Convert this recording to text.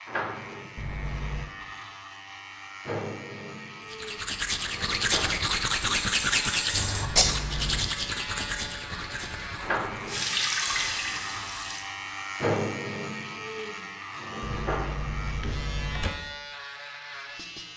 (no speech)